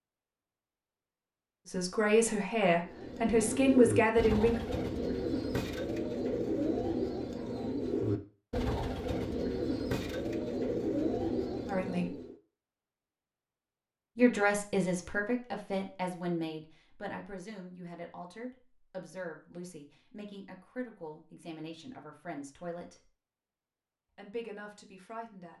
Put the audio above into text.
as grey as her hair, and her skin was gathered in wrinkles. Your dress is as perfect a fit as when made, but I presume you had it altered? Observed Lucy, making a critical examination of her friend's toilet. And big enough to be frightened at.